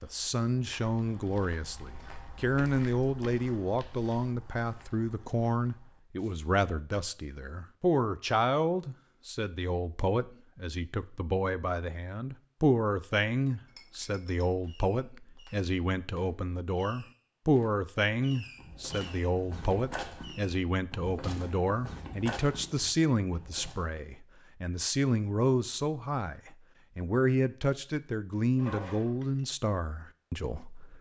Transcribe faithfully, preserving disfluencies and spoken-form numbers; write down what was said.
The sun shone gloriously. Karen and the old lady walked along the path through the corn. It was rather dusty there. "Poor child!" said the old poet, as he took the boy by the hand. "Poor thing!" said the old poet, as he went to open the door. "Poor thing!" said the old poet, as he went to open the door. And he touched the ceiling with the spray, and the ceiling rose so high, and where he had touched it there gleamed a golden star. Angel.